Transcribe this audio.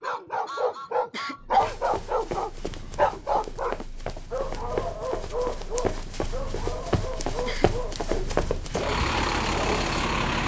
(no speech)